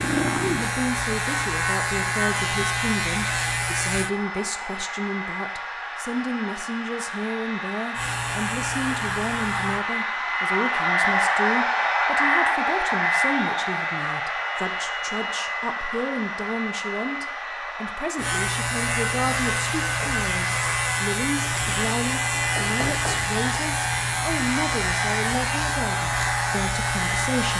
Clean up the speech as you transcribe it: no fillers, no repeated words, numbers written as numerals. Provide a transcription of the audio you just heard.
He had been so busy about the affairs of his kingdom, deciding this question and that, sending messengers here and there, and listening to one and another, as all kings must do, that he had forgotten the song which he had made. Trudge, trudge, uphill and down she went, and presently she came to a garden of sweet flowers, lilies, violets, roses. Oh, never was there a lovelier garden. Fell to conversation.